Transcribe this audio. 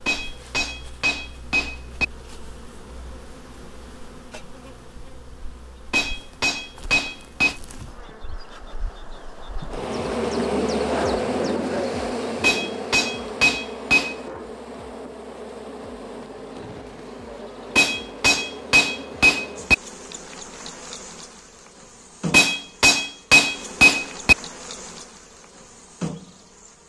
(no speech)